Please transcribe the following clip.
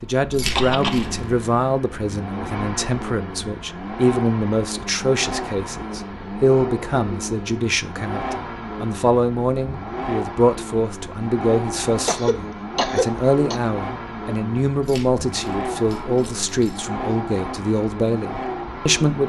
The judges browbeat and reviled the prisoner with an intemperance which, even in the most atrocious cases, ill becomes their judicial character. On the following morning, he was brought forth to undergo his first flogging. At an early hour, an innumerable multitude filled all the streets from Aldgate to the Old Bailey. Punishment which